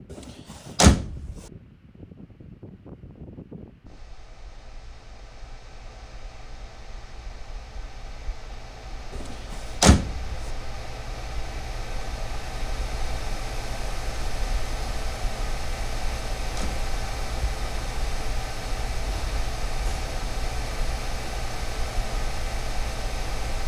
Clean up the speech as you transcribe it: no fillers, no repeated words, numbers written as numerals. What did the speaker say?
(no speech)